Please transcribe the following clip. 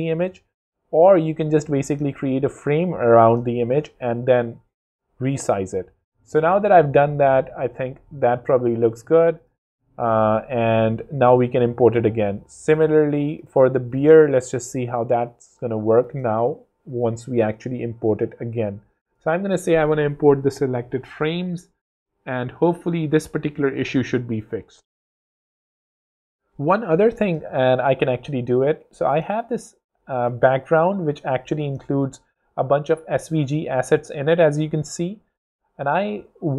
the image, or you can just basically create a frame around the image and then resize it. So now that I've done that, I think that probably looks good. And now we can import it again. Similarly for the beer, let's just see how that's going to work now once we actually import it again. So I'm going to say I want to import the selected frames, and hopefully this particular issue should be fixed. One other thing, and I can actually do it. So I have this background which actually includes a bunch of SVG assets in it, as you can see. And I